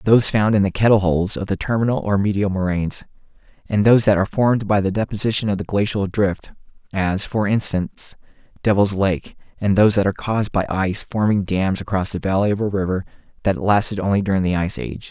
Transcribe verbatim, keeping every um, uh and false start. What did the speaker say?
those found in the kettle holes of the terminal or medial moraines, and those that are formed by the deposition of the glacial drift, as, for instance, Devil's Lake, and those that are caused by ice forming dams across the valley of a river that lasted only during the Ice Age.